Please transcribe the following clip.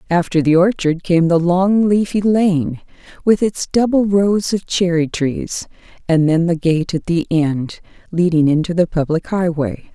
After the orchard came the long leafy lane, with its double rows of cherry trees, and then the gate at the end, leading into the public highway.